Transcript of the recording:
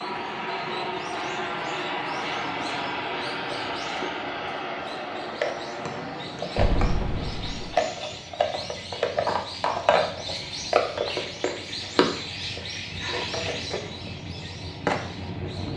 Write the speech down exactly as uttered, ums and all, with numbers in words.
(no speech)